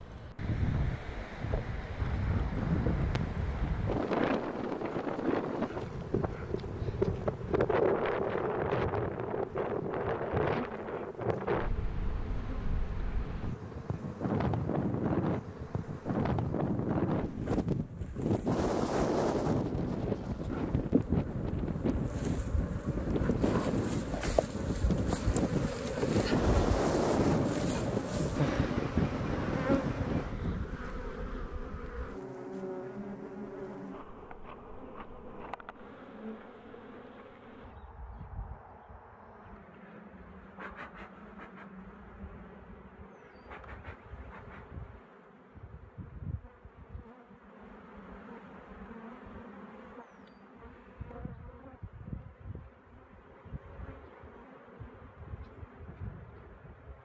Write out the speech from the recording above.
(no speech)